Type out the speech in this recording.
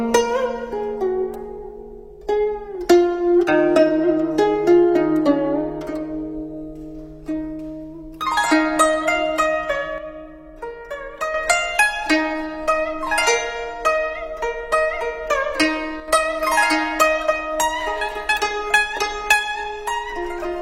(no speech)